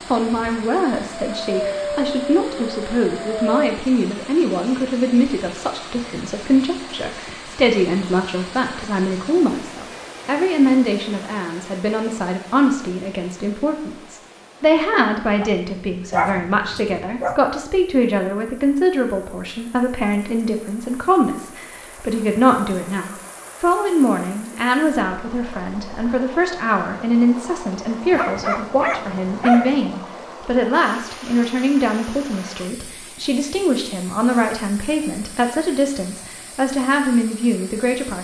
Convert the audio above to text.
On my word, said she, I should not have supposed that my opinion of any one could have admitted of such difference of conjecture. Steady and matter of fact, as I may call myself. Every emendation of Anne's had been on the side of honesty against importance. They had, by dint of being so very much together, got to speak to each other with a considerable portion of apparent indifference and calmness, but he could not do it now. Following morning, Anne was out with her friend, and for the first hour in an incessant and fearful sort of watch for him in vain. But at last, in returning down Pulteney Street, she distinguished him on the right-hand pavement at such a distance as to have him in view the greater part